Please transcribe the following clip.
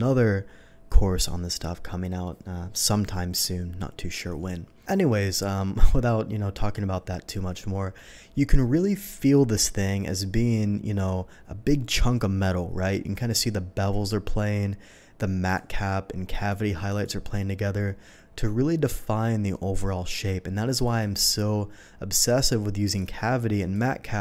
another course on this stuff coming out sometime soon, not too sure when. Anyways, without, talking about that too much more, you can really feel this thing as being, a big chunk of metal, right? You can kind of see the bevels are playing, the matte cap and cavity highlights are playing together to really define the overall shape. And that is why I'm so obsessive with using cavity and matte cap